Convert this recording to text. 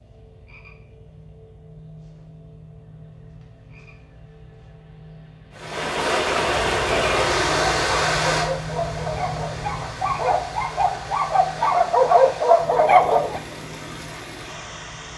(no speech)